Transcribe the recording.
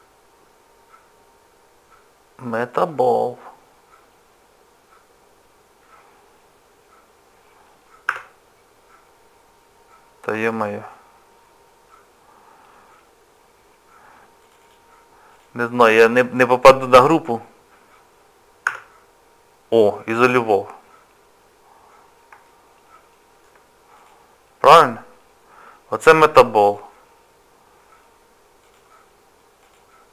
Metabol. Да ё-моё. Не знаю, я не попаду на групу. О, ізолював. Правильно? Оце метабол.